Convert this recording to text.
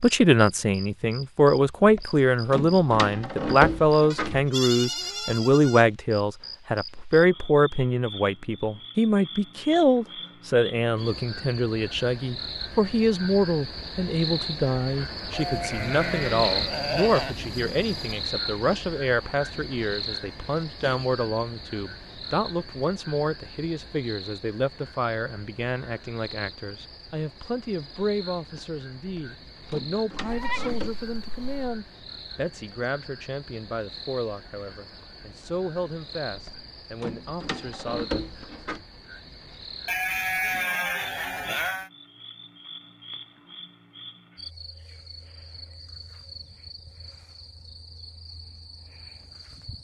But she did not say anything, for it was quite clear in her little mind that blackfellows, kangaroos, and willy wagtails had a very poor opinion of white people. "He might be killed," said Anne, looking tenderly at Shaggy, "for he is mortal and able to die." She could see nothing at all, nor could she hear anything except the rush of air past her ears as they plunged downward along the tube. Dot looked once more at the hideous figures as they left the fire and began acting like actors. "I have plenty of brave officers indeed, but no private soldier for them to command." Betsy grabbed her champion by the forelock, however, and so held him fast, and when the officers saw that